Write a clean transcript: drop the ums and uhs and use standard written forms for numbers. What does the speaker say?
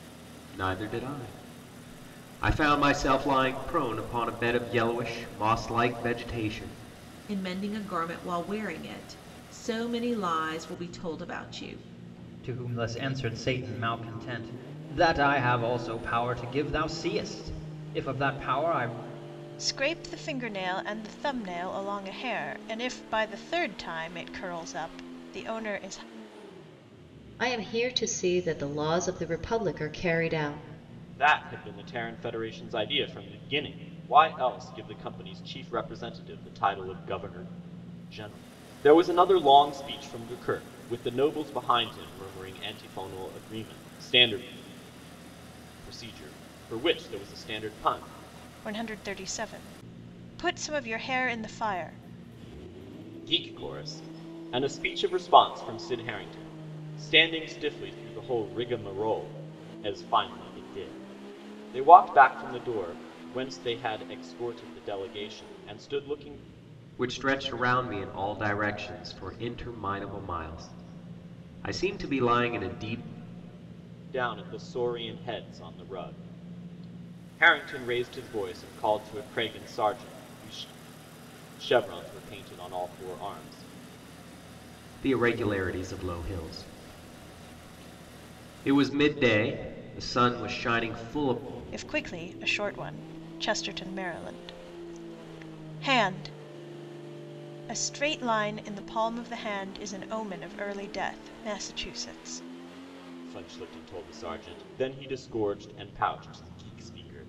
Neither did I. I found myself lying prone upon a bed of yellowish, moss-like vegetation. In mending a garment while wearing it, so many lies will be told about you. To whom thus answered Satan, malcontent, that I have also power to give thou seest. If of that power I... Scrape the fingernail and the thumbnail along a hair, and if by the third time it curls up, the owner is... I am here to see that the laws of the Republic are carried out. That had been the Terran Federation's idea from the beginning. Why else give the company's chief representative the title of Governor General? There was another long speech from G'Kar, with the nobles behind him murmuring antiphonal agreement, standard procedure, for which there was a standard pun. 137. Put some of your hair in the fire. Geek chorus, and a speech of response from Sid Harrington, standing stiffly through the whole rigmarole, as finally it did. They walked back from the door, whence they had escorted the delegation, and stood looking, which stretched around me in all directions for interminable miles. I seemed to be lying in a deep... down at the saurian heads on the rug. Harrington raised his voice and called to a Kragan sergeant, whose chevrons were painted on all four arms. The irregularities of Low Hills. It was midday. The sun was shining full of... If quickly, a short one. Chesterton, Maryland. Hand. A straight line in the palm of the hand is an omen of early death. Massachusetts. Von Schlichten told the sergeant. Then he disgorged and pouched the geek speaker.